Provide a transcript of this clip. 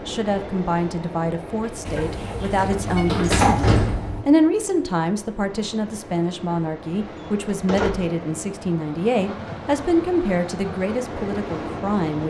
should have combined to divide a fourth state without its own consent. And in recent times, the partition of the Spanish monarchy, which was meditated in 1698, has been compared to the greatest political crime